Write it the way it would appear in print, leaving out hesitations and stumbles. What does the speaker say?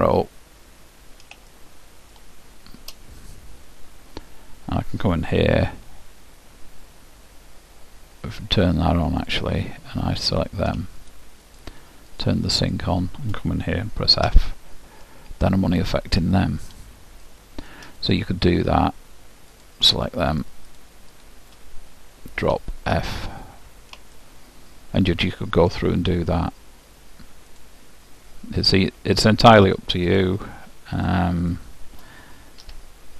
row. And I can come in here, turn that on actually, and I select them, turn the sync on and come in here and press F. Then I'm only affecting them. So you could do that, select them, drop F, and you could go through and do that. It's entirely up to you.